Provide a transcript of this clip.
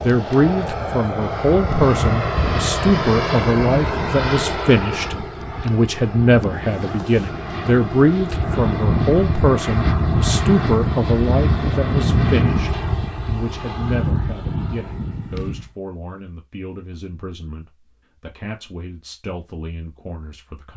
There breathed from her whole person a stupor of a life that was finished, and which had never had a beginning. There breathed from her whole person a stupor of a life that was finished, and which had never had a beginning. Dozed forlorn in the field of his imprisonment. The cats waited stealthily in corners for the